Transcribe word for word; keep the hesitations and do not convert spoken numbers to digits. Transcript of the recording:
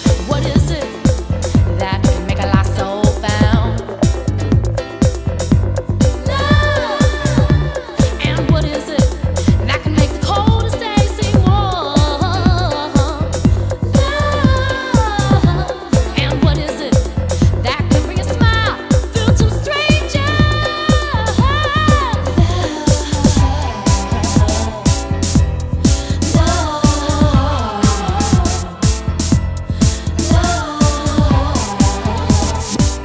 What is it that can make a lost soul found? Love. And what is it that can make the coldest day seem warm? Love. And what is it that can bring a smile through two strangers?